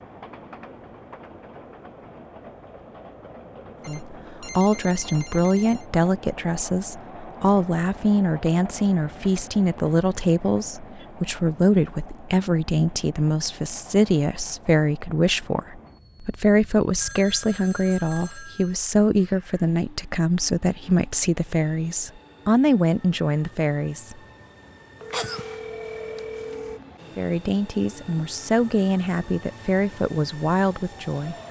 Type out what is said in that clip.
all dressed in brilliant, delicate dresses, all laughing or dancing or feasting at the little tables, which were loaded with every dainty the most fastidious fairy could wish for. But Fairyfoot was scarcely hungry at all. He was so eager for the night to come so that he might see the fairies. On they went and joined the fairies. Fairy dainties, and were so gay and happy that Fairyfoot was wild with joy.